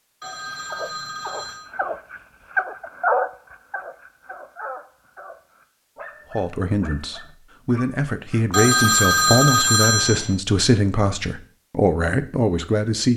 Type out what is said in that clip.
Halt or hindrance. With an effort, he had raised himself almost without assistance to a sitting posture. "All right, always glad to see